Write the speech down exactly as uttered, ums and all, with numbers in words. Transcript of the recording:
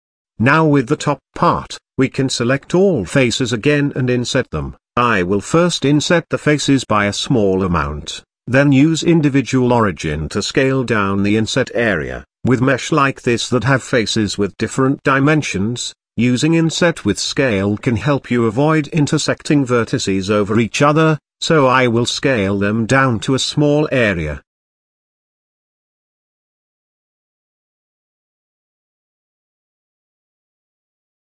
Now with the top part, we can select all faces again and inset them. I will first inset the faces by a small amount, then use individual origin to scale down the inset area. With mesh like this that have faces with different dimensions, using inset with scale can help you avoid intersecting vertices over each other, so I will scale them down to a small area.